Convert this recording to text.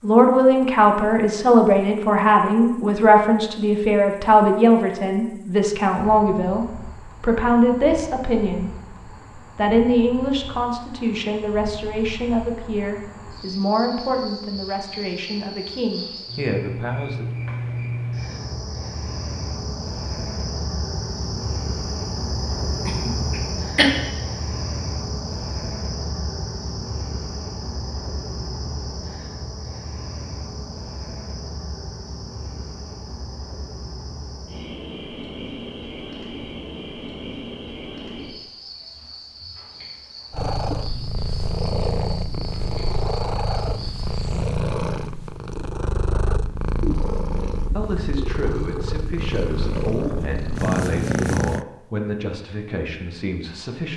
Lord William Cowper is celebrated for having, with reference to the affair of Talbot Yelverton, Viscount Longueville, propounded this opinion, that in the English Constitution the restoration of a peer is more important than the restoration of a king. Here, the powers that... This is true, it simply shows that all men violate the law when the justification seems sufficient.